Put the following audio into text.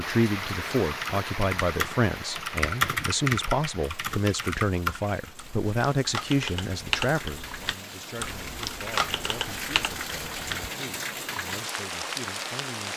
retreated to the fort occupied by their friends, and, as soon as possible, commenced returning the fire, but without execution, as the trappers, discharging the first ball, confused themselves in the case, and once they were shooting only in